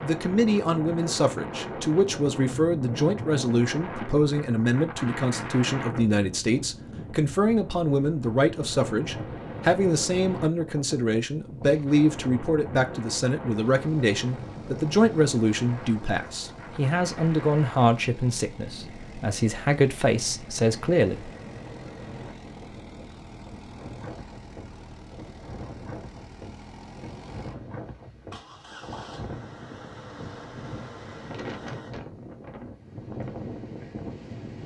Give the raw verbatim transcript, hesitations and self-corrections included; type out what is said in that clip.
the Committee on Women's Suffrage, to which was referred the joint resolution proposing an amendment to the Constitution of the United States, conferring upon women the right of suffrage, having the same under consideration, beg leave to report it back to the Senate with a recommendation that the joint resolution do pass. He has undergone hardship and sickness, as his haggard face says clearly.